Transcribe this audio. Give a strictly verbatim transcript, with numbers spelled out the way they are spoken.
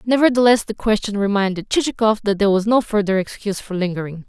Nevertheless, the question reminded Chichikov that there was no further excuse for lingering.